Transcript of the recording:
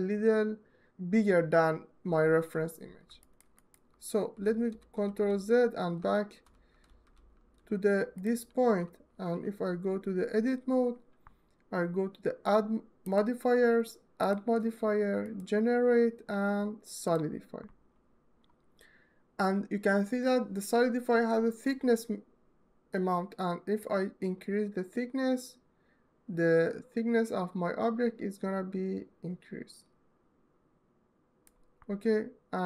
little bigger than my reference image. So let me Ctrl Z and back to this point, and if I go to the edit mode, I go to the add modifiers, add modifier, generate, and solidify. And you can see that the solidify has a thickness amount, and if I increase the thickness of my object is gonna be increased. Okay,